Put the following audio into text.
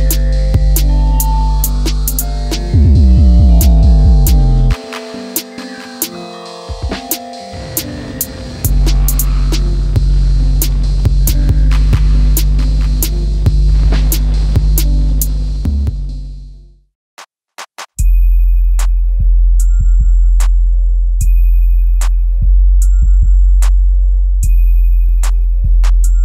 (no speech)